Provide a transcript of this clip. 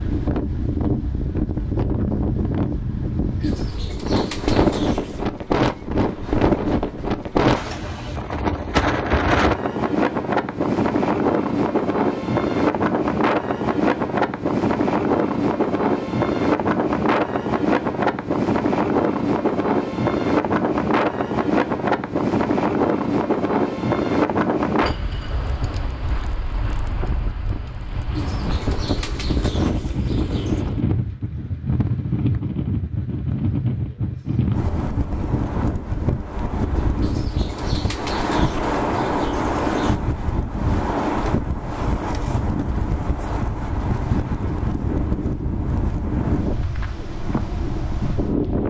(no speech)